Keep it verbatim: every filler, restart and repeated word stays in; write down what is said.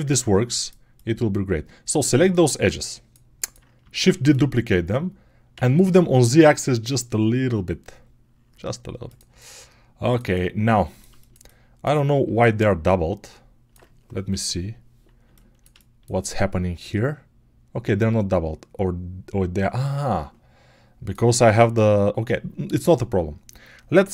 if this works, it will be great. So select those edges, shift deduplicate them, and move them on z-axis just a little bit. Just a little bit. Okay, now, I don't know why they are doubled. Let me see what's happening here. Okay, they're not doubled, or, or they're, ah, because I have the, okay, it's not a problem. Let's